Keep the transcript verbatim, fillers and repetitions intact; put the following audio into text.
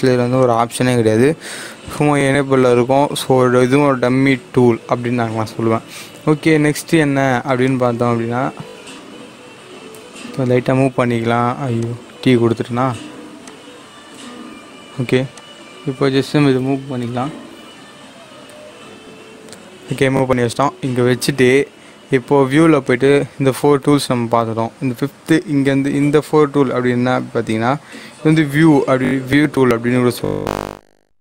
இதில் வந்து ஒரு ஆப்ஷனே கிடையாது, சும்மா எனேபிளில் இருக்கும். ஸோ இதுவும் ஒரு டம்மி டூல் அப்படின்னு நான் சொல்லுவேன். ஓகே, நெக்ஸ்ட்டு என்ன அப்படின்னு பார்த்தோம் அப்படின்னா இப்போ லைட்டாக மூவ் பண்ணிக்கலாம். ஐயோ டீ கொடுத்துட்டுனா ஓகே, இப்போ ஜஸ்ட் நம்ம இது மூவ் பண்ணிக்கலாம். ஓகே, மூவ் பண்ணி வச்சிட்டோம். இங்கே வச்சுட்டு இப்போது வியூவில் போய்ட்டு இந்த ஃபோர் டூல்ஸ் நம்ம பார்த்துட்டோம். இந்த ஃபிஃப்த்து இங்கேருந்து இந்த ஃபோர் டூல் அப்படின்னா பார்த்தீங்கன்னா இது வந்து வியூ அப்படி வியூ டூல் அப்படின்னு கூட சொல்லுவோம்.